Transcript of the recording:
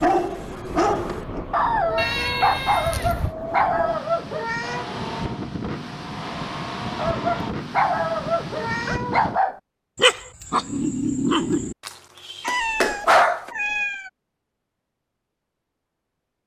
(no speech)